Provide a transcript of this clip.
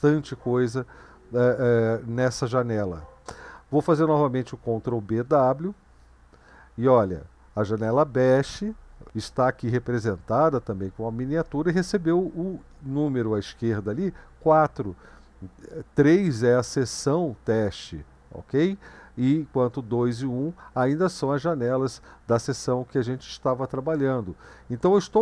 bastante coisa nessa janela. Vou fazer novamente o Ctrl BW e olha, a janela Bash está aqui representada também com a miniatura e recebeu o número à esquerda ali, 4. 3 é a seção teste, ok? E enquanto 2 e 1 ainda são as janelas da seção que a gente estava trabalhando. Então eu estou